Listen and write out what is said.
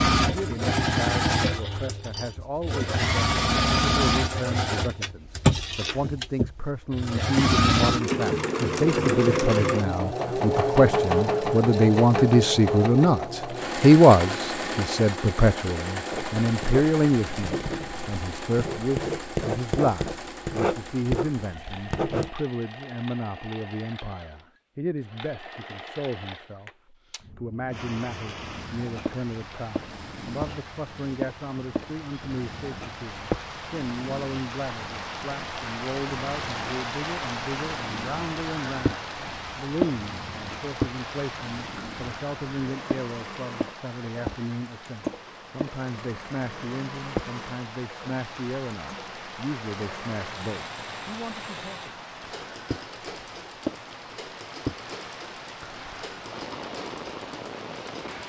Clearly necessary, the oppressor has always possessed reticence that wanted things personal indeed in the modern family. He faced the British public now with the question whether they wanted his secret or not. He was, he said perpetually, an imperial Englishman, and his first wish and his last was to see his invention the privilege and monopoly of the empire. He did his best to console himself, to imagine matters near the primitive clouds. Above the clustering gasometers, 3 unfamiliar shapes appeared. Thin, wallowing bladders that flapped and rolled about and grew bigger and bigger and rounder. Balloons, a source of inflation for the South of England Aero Club Saturday afternoon ascent. Sometimes they smashed the engine, sometimes they smashed the aeronaut. Usually they smashed both. He wanted to talk about it.